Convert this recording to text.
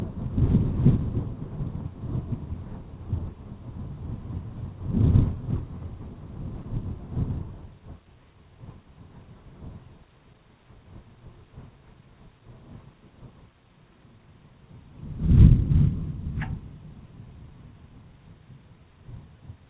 (no speech)